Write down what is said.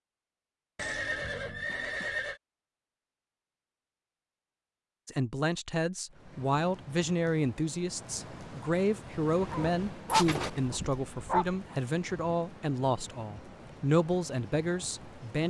And blenched heads, wild, visionary enthusiasts, grave, heroic men who, in the struggle for freedom, had ventured all and lost all, nobles and beggars,